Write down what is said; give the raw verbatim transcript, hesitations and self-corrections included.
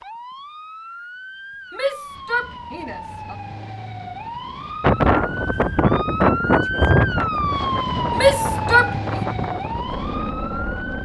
Mister Penis. Mister